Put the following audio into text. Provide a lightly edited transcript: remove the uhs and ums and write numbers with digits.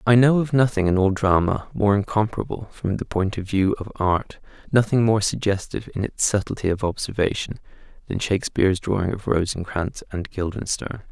I know of nothing in all drama more incomparable from the point of view of art, nothing more suggestive in its subtlety of observation, than Shakespeare's drawing of Rosencrantz and Guildenstern.